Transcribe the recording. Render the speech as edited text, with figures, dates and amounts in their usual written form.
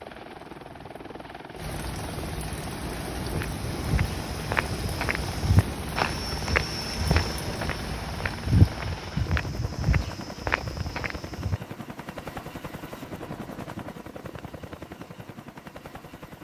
(no speech)